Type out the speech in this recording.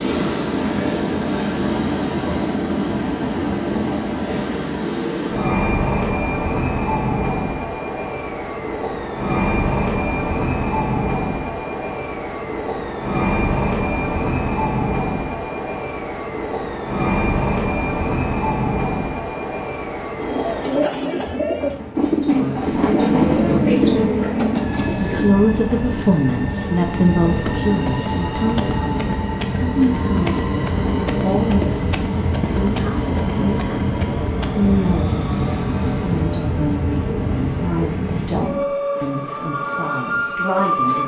The close of the performance left them both curious with tongue. Almost 6 feet high and tall. No, answered Mary, my dog and sighs, driving